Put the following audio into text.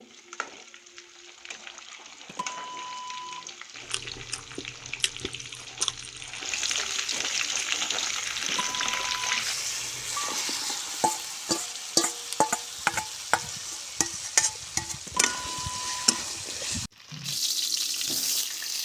(no speech)